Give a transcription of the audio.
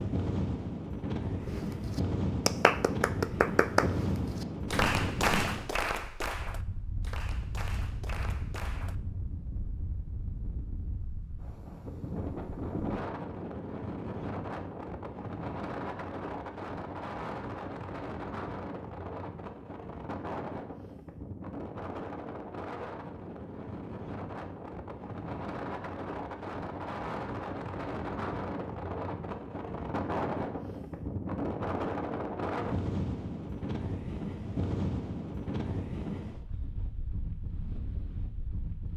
(no speech)